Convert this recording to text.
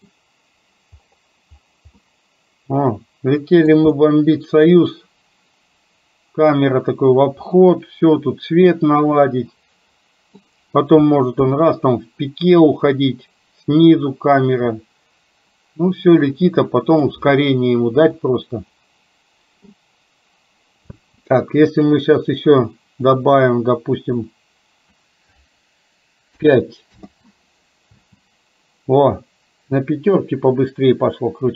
Летели мы бомбить Союз. Камера такой в обход. Все, тут свет наладить. Потом может он раз там в пике уходить. Снизу камера. Ну все летит, а потом ускорение ему дать просто. Так, если мы сейчас еще добавим, допустим, 5. На 5 побыстрее пошло крутить.